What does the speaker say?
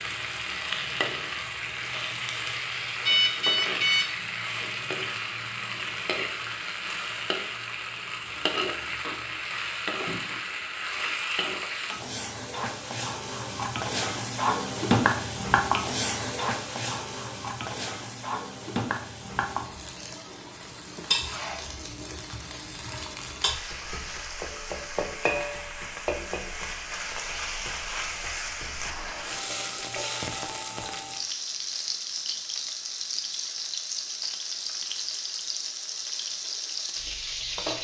(no speech)